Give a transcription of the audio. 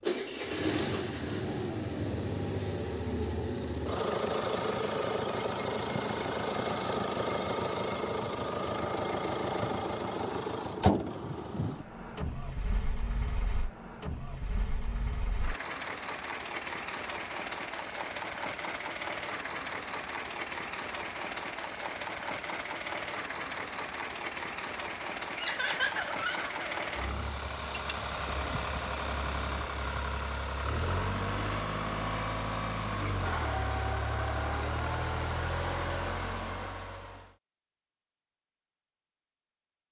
(no speech)